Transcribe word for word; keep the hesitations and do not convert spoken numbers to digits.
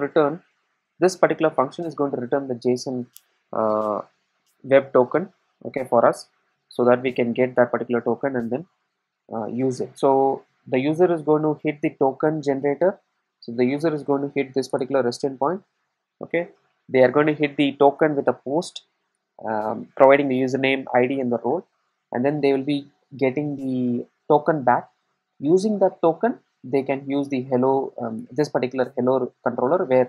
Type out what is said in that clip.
return, this particular function is going to return the JSON uh, web token, okay, for us, so that we can get that particular token and then uh, use it. So the user is going to hit the token generator. So the user is going to hit this particular REST endpoint, okay. They are going to hit the token with a post, um, providing the username, I D and the role, and then they will be getting the token back. Using that token, they can use the hello, um, this particular hello controller, where